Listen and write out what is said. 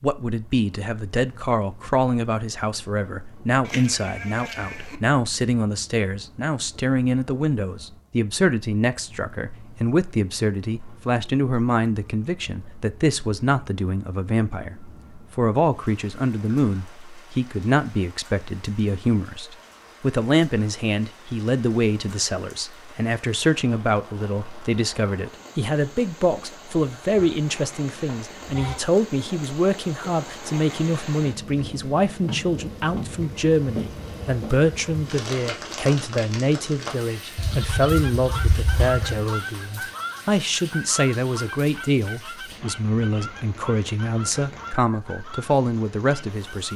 What would it be to have the dead Carl crawling about his house forever, now inside, now out, now sitting on the stairs, now staring in at the windows? The absurdity next struck her, and with the absurdity flashed into her mind the conviction that this was not the doing of a vampire. For of all creatures under the moon, he could not be expected to be a humorist. With a lamp in his hand, he led the way to the cellars, and after searching about a little, they discovered it. He had a big box full of very interesting things, and he told me he was working hard to make enough money to bring his wife and children out from Germany. Then Bertram de Vere came to their native village and fell in love with the fair Geraldine. I shouldn't say there was a great deal, was Marilla's encouraging answer, comical to fall in with the rest of his proceedings.